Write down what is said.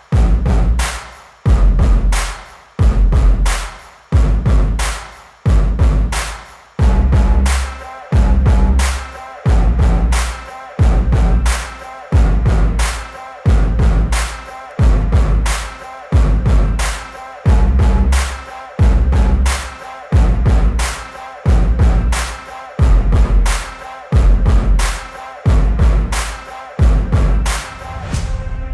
(no speech)